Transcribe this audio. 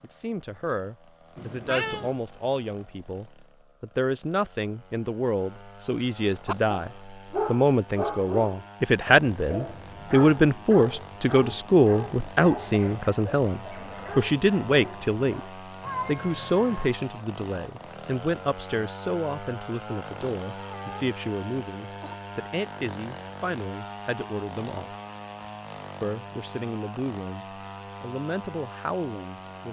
It seemed to her, as it does to almost all young people, that there is nothing in the world so easy as to die, the moment things go wrong. If it hadn't been, they would have been forced to go to school without seeing Cousin Helen, for she didn't wake till late. They grew so impatient of the delay, and went upstairs so often to listen at the door, and see if she were moving, that Aunt Izzie finally had to order them off. They were sitting in the blue room, a lamentable howling